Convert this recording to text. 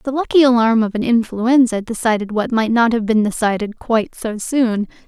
The lucky alarm of an influenza decided what might not have been decided quite so soon,